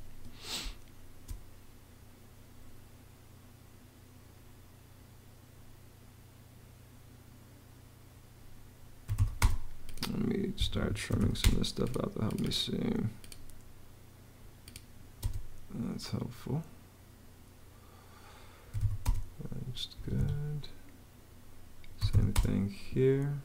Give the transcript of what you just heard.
Let me start trimming some of this stuff out to help me see. That's helpful. That's good. Same thing here.